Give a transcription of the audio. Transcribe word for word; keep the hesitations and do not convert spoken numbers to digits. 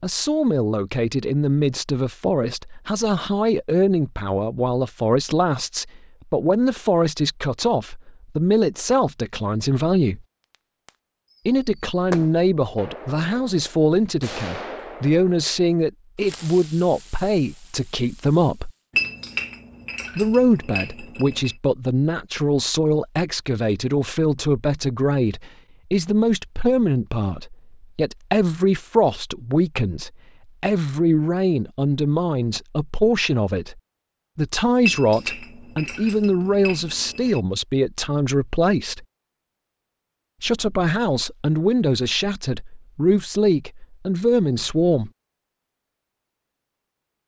A sawmill located in the midst of a forest has a high earning power while the forest lasts, but when the forest is cut off, the mill itself declines in value. In a declining neighborhood, the houses fall into decay, the owners seeing that it would not pay to keep them up. The roadbed, which is but the natural soil excavated or filled to a better grade, is the most permanent part. Yet every frost weakens, every rain undermines a portion of it. The ties rot, and even the rails of steel must be at times replaced. Shut up a house and windows are shattered, roofs leak, and vermin swarm.